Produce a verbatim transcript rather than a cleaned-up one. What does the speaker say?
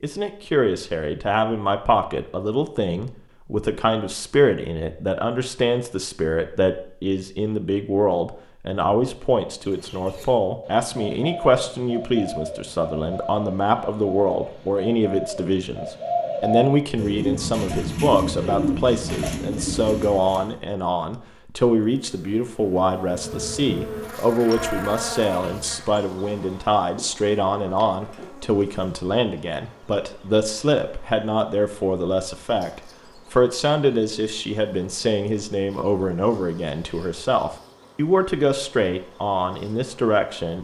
Isn't it curious, Harry, to have in my pocket a little thing with a kind of spirit in it that understands the spirit that is in the big world and always points to its North Pole? Ask me any question you please, Mister Sutherland, on the map of the world or any of its divisions. And then we can read in some of his books about the places, and so go on and on, till we reach the beautiful wide restless sea, over which we must sail in spite of wind and tide, straight on and on, till we come to land again. But the slip had not therefore the less effect, for it sounded as if she had been saying his name over and over again to herself. If you were to go straight on in this direction,